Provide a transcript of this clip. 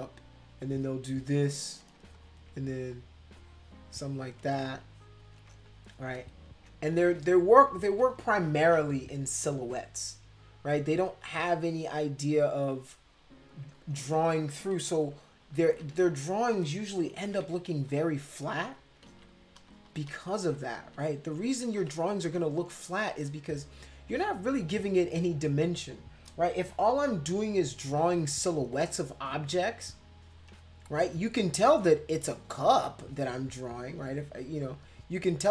up, and then they'll do this, and then something like that, right? And they work primarily in silhouettes, right? They don't have any idea of drawing through, so their drawings usually end up looking very flat because of that, right? The reason your drawings are going to look flat is because you're not really giving it any dimension, right? If all I'm doing is drawing silhouettes of objects, right, you can tell that it's a cup that I'm drawing, right? If you know, you can tell